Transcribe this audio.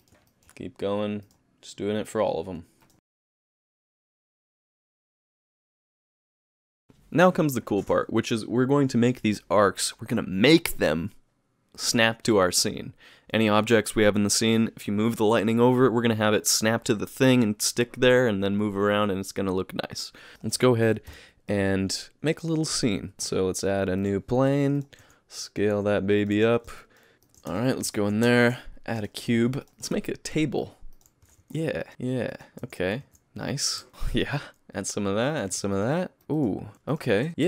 Keep going. Just doing it for all of them. Now comes the cool part, which is we're going to make these arcs. We're going to make them snap to our scene. Any objects we have in the scene, if you move the lightning over it, we're going to have it snap to the thing and stick there and then move around, and it's going to look nice. Let's go ahead and make a little scene. So let's add a new plane, scale that baby up. Alright, let's go in there, add a cube. Let's make a table. Yeah, okay, nice. Yeah, add some of that, Ooh, okay, yeah.